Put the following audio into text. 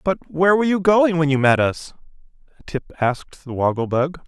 "But where were you going when you met us?" Tip asked the Woggle Bug.